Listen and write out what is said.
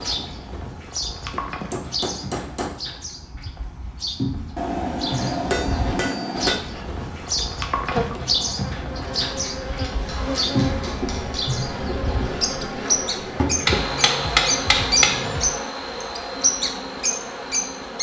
(no speech)